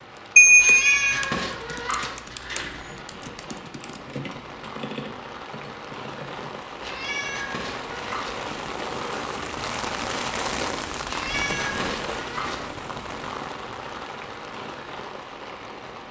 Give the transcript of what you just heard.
(no speech)